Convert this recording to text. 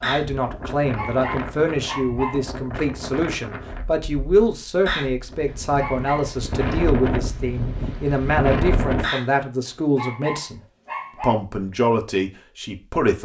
I do not claim that I can furnish you with this complete solution, but you will certainly expect psychoanalysis to deal with this theme in a manner different from that of the schools of medicine. Pomp and jollity, she putteth